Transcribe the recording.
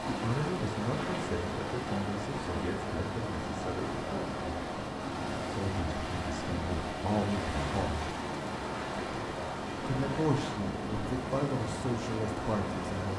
However, it is not to say that the Congress of Soviets had the necessary authority, so that it can dismantle all at once. The negotiation with the other socialist parties